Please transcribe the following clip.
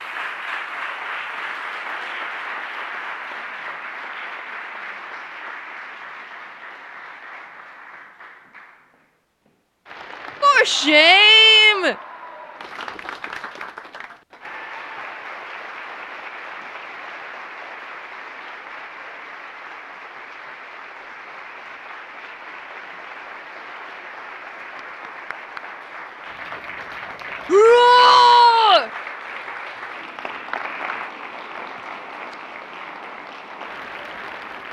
For shame!